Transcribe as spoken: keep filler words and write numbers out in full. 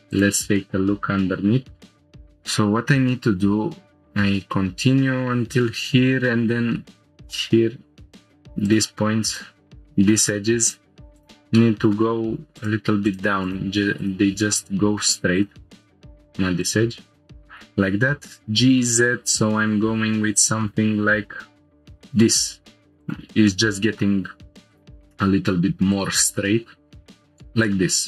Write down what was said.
let's take a look underneath. So what I need to do, I continue until here, and then here, these points, these edges need to go a little bit down. They just go straight, not this edge, like that. G Z, so I'm going with something like this. Is just getting a little bit more straight, like this.